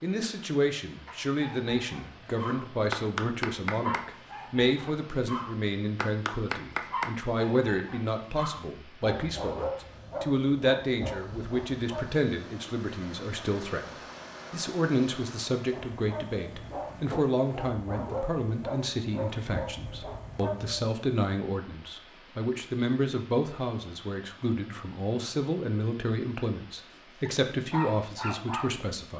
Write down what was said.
In this situation, surely the nation, governed by so virtuous a monarch, may for the present remain in tranquillity, and try whether it be not possible, by peaceful arts, to elude that danger with which it is pretended its liberties are still threatened. This ordinance was the subject of great debate, and for a long time rent the Parliament and city into factions, called the Self-denying Ordinance, by which the members of both houses were excluded from all civil and military employments, except a few offices which were specified.